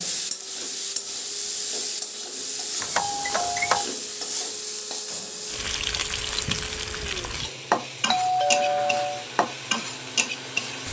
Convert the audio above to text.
(no speech)